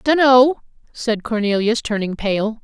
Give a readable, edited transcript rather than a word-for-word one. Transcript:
"Dunno," said Cornelius, turning pale.